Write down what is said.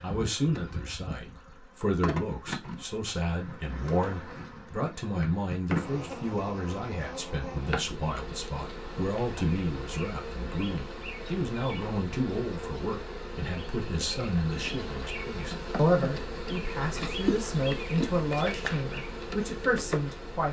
I was soon at their side, for their looks, so sad and worn, brought to my mind the first few hours I had spent in this wild spot, where all to me was wrapped in gloom. He was now grown too old for work, and had put his son in the ship in his place. However, we passed through the smoke into a large chamber, which at first seemed quite